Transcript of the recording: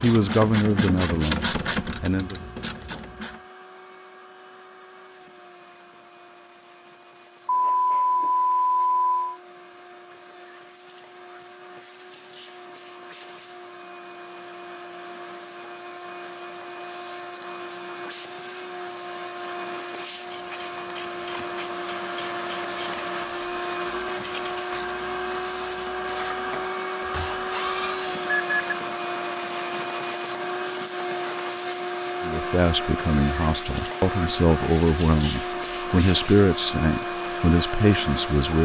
He was governor of the Netherlands, and in the fast becoming hostile, felt himself overwhelmed, when his spirits sank, when his patience was weak.